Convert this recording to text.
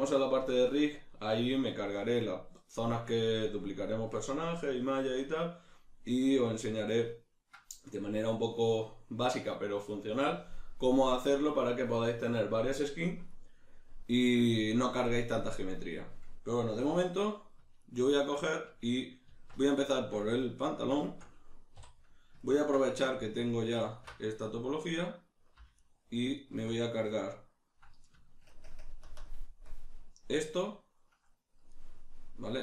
Vamos a la parte de rig, ahí me cargaré las zonas que duplicaremos personajes y mallas y tal, y os enseñaré de manera un poco básica pero funcional cómo hacerlo para que podáis tener varias skins y no carguéis tanta geometría. Pero bueno, de momento yo voy a coger y voy a empezar por el pantalón. Voy a aprovechar que tengo ya esta topología y me voy a cargar esto, ¿vale?